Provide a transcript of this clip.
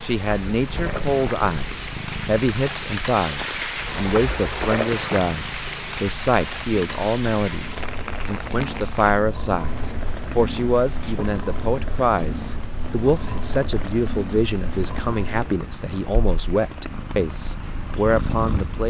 She had nature-cold eyes, heavy hips and thighs, and waist of slender skies. Her sight healed all maladies, and quenched the fire of sighs. For she was, even as the poet cries. The wolf had such a beautiful vision of his coming happiness that he almost wept. Whereupon the